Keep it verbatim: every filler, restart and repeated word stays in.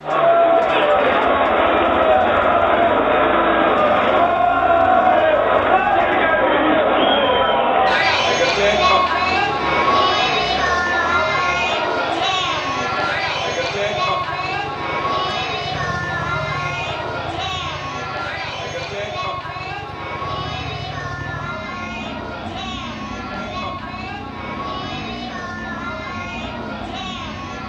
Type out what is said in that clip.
(no speech)